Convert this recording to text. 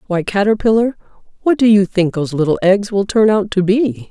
Why, Caterpillar, what do you think those little eggs will turn out to be?